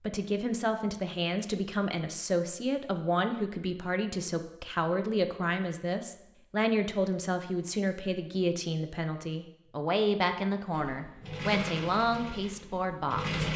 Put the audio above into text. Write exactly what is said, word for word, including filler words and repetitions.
But to give himself into the hands to become an associate of one who could be party to so cowardly a crime as this? Lanyard told himself he would sooner pay the guillotine the penalty. Away back in the corner went a long pasteboard box,